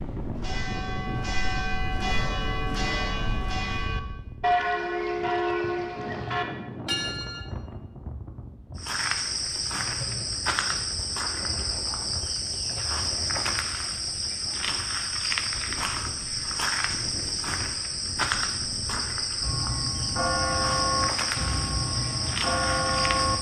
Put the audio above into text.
(no speech)